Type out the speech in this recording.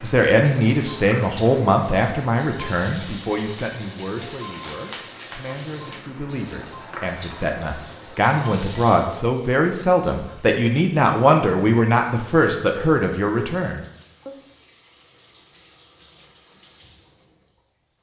Is there any need of staying a whole month after my return before you sent me word where you were? Commander of the True Believers, answered Detna. Ganem went abroad so very seldom that you need not wonder we were not the first that heard of your return.